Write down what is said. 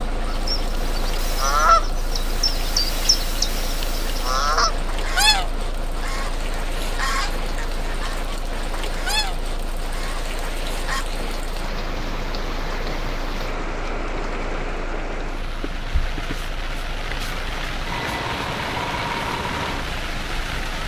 (no speech)